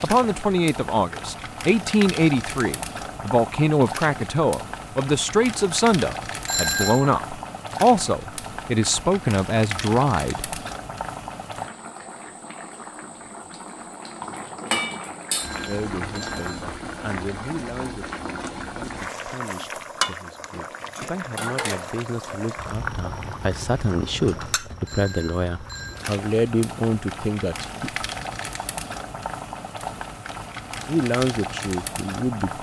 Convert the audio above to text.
Upon the 28th of August, 1883, the volcano of Krakatoa of the Straits of Sunda had blown up. Also, it is spoken of as dried. If I had not my business to look after, I certainly should, replied the lawyer. I've led him on to think that he learns the truth, he would be